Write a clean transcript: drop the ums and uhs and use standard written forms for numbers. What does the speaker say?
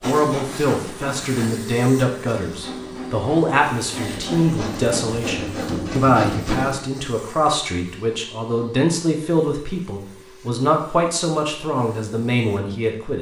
Horrible filth festered in the dammed-up gutters, the whole atmosphere teemed with desolation. By, he passed into a cross-street which, although densely filled with people, was not quite so much thronged as the main one he had quitted.